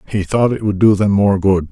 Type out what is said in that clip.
He thought it would do them more good.